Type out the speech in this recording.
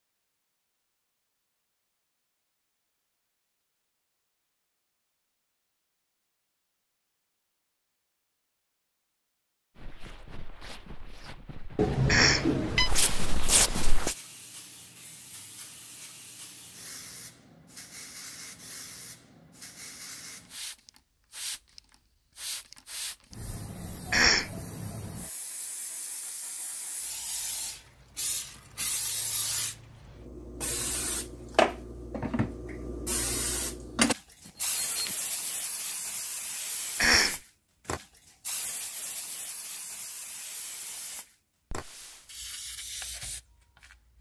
(no speech)